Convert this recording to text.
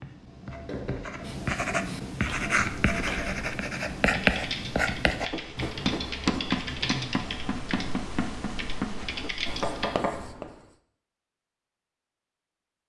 (no speech)